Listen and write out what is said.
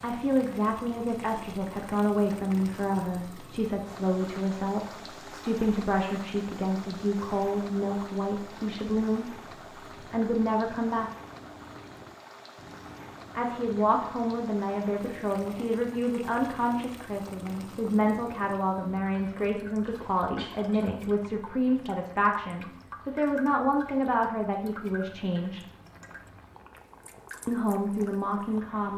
I feel exactly as if Esther had gone away from me forever, she said slowly to herself, stooping to brush her cheek against the dew cold, milk white fuchsia bloom, and would never come back. As he had walked homeward the night of their betrothal, he had reviewed with unconscious criticism his mental catalogue of Marian's graces and good qualities, admitting with supreme satisfaction that there was not one thing about her that he could wish changed. Home through the mocking calm